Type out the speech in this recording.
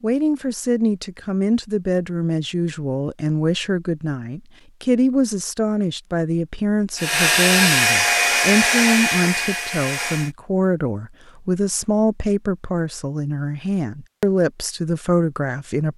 Waiting for Sydney to come into the bedroom as usual and wish her good night, Kitty was astonished by the appearance of her grandmother, entering on tiptoe from the corridor with a small paper parcel in her hand, her lips to the photograph in a